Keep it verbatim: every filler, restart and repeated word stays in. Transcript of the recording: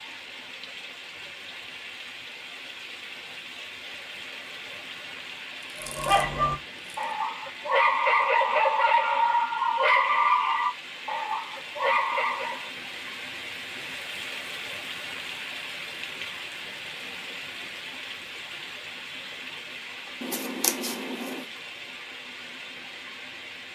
(no speech)